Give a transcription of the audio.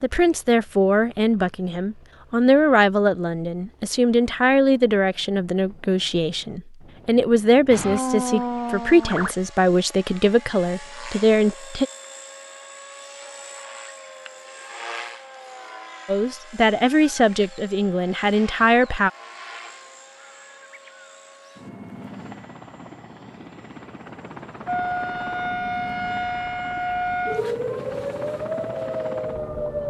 The Prince, therefore, and Buckingham, on their arrival at London, assumed entirely the direction of the negotiation, and it was their business to seek for pretenses by which they could give a colour to their intent. That every subject of England had entire power